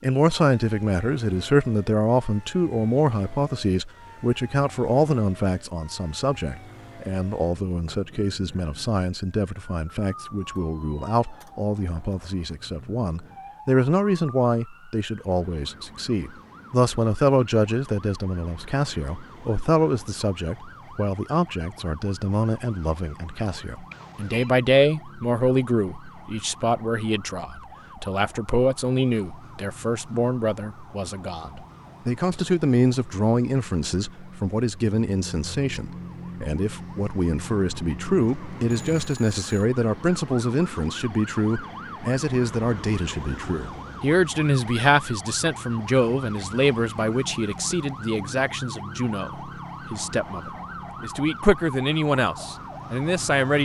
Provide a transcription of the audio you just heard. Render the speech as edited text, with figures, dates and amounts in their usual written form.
In more scientific matters, it is certain that there are often 2 or more hypotheses which account for all the known facts on some subject, and although in such cases men of science endeavor to find facts which will rule out all the hypotheses except one, there is no reason why they should always succeed. Thus, when Othello judges that Desdemona loves Cassio, Othello is the subject, while the objects are Desdemona and Loving and Cassio. And day by day, more holy grew each spot where he had trod, till after poets only knew their firstborn brother was a god. They constitute the means of drawing inferences from what is given in sensation, and if what we infer is to be true, it is just as necessary that our principles of inference should be true as it is that our data should be true. He urged in his behalf his descent from Jove and his labors by which he had exceeded the exactions of Juno, his stepmother, is to eat quicker than anyone else, and in this I am ready